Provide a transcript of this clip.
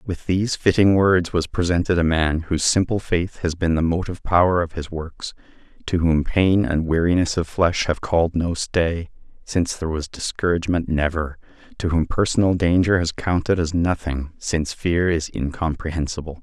With these fitting words was presented a man whose simple faith has been the motive power of his works, to whom pain and weariness of flesh have called no stay, since there was discouragement never, to whom personal danger has counted as nothing, since fear is incomprehensible.